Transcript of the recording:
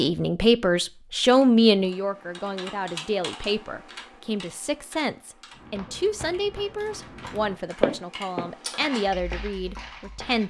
Evening papers. Show me a New Yorker going without his daily paper. Came to 6 cents. And 2 Sunday papers, one for the personal column and the other to read, were 10